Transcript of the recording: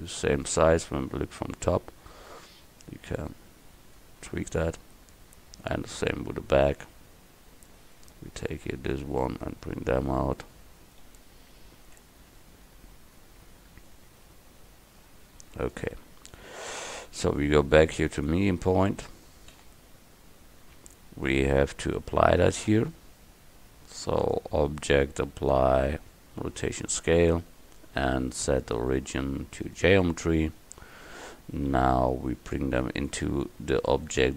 the same size when we look from top. You can tweak that, and the same with the back. We take it this one and bring them out. Okay, so we go back here to median point. We have to apply that here. So object, apply rotation scale, and set the origin to geometry. Now we bring them into the object